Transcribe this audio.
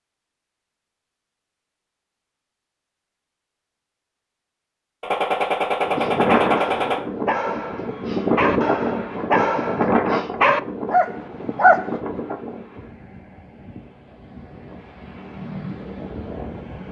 (no speech)